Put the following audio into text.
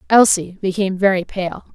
Elsie became very pale.